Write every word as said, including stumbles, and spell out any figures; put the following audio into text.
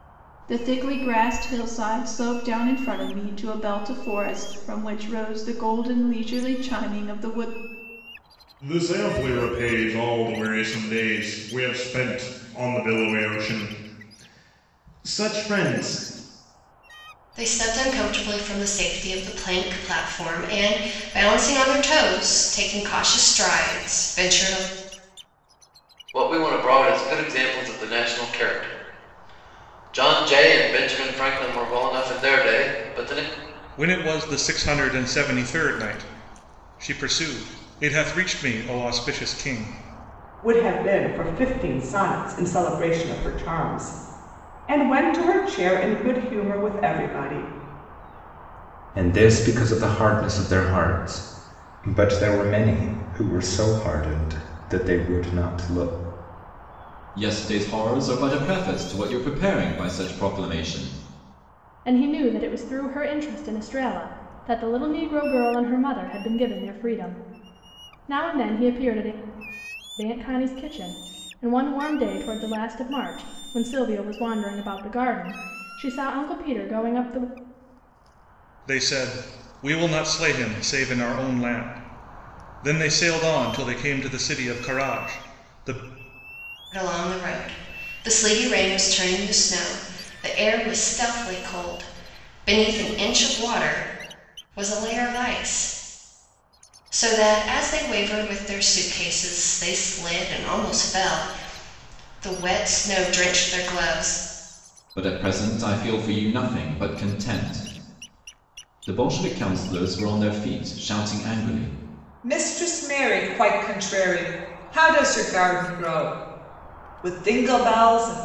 The thickly grassed hillside sloped down in front of me to a belt of forest from which rose the golden, leisurely chiming of the wood. This amply repays all the wearisome days we have spent on the billowy ocean. Such friends. They stepped uncomfortably from the safety of the plank platform and, balancing on their toes, taking cautious strides, ventured on. What we want to broaden is good examples of the national character. John Jay and Benjamin Franklin were well enough in their day, but then it... When it was the six hundred and seventy-third night, she pursued, "It hath reached me, O auspicious king." Would have been for fifteen sonnets in celebration of her charms, and went to her chair in good humor with everybody. And this because of the hardness of their hearts. But there were many who were so hardened that they would not look. Yesterday's horrors are but a preface to what you're preparing by such proclamation. And he knew that it was through her interest in Estrella that the little Negro girl and her mother had been given their freedom. Now and then he appeared at Aunt Connie's kitchen, and one warm day toward the last of March, when Sylvia was wandering about the garden, she saw Uncle Peter going up the... They said, "We will not slay him save in our own land." Then they sailed on till they came to the city of Karaj. The... Along the road, the sleety rain was turning to snow. The air was stealthily cold. Beneath an inch of water was a layer of ice, so that as they wavered with their suitcases, they slid and almost fell. The wet snow drenched their gloves. But at present I feel for you nothing but contempt. The Bolshevik councillors were on their feet, shouting angrily. "Mistress Mary, quite contrary, how does your garden grow? With dingle bells and